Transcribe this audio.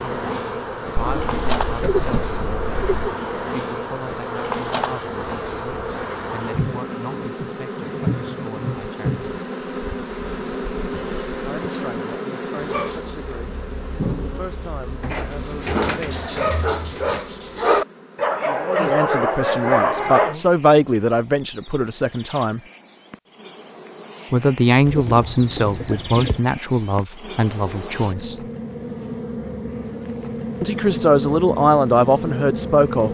Paolo Marcello il piccolo nag-aasawa na teacher, nag-report noong imperfecto ang pag-school ni Charlie. I'm struggling to explain concepts to the group. It's the first time I ever read self-publishing. You've already answered the question once, but so vaguely that I venture to put it a second time. Whether the angel loves himself with both natural love and love of choice. Monte Cristo is a little island I've often heard spoke of